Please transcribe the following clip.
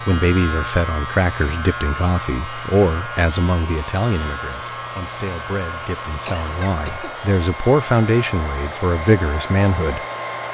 when babies are fed on crackers dipped in coffee, or, as among the Italian immigrants, on stale bread dipped in sour wine, there's a poor foundation laid for a vigorous manhood.